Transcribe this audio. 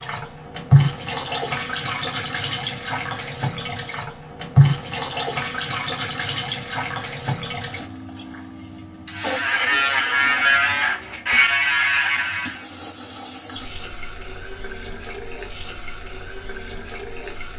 (no speech)